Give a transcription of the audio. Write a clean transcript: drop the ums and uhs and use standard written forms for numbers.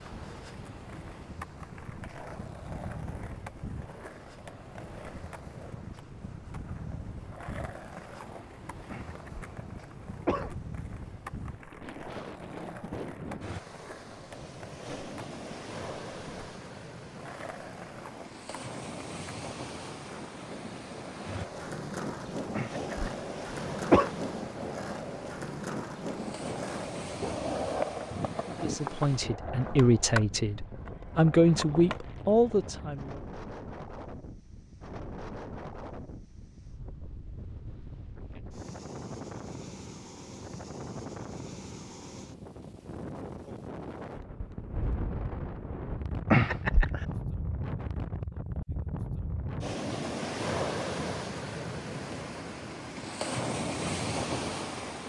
Disappointed and irritated. I'm going to weep all the time.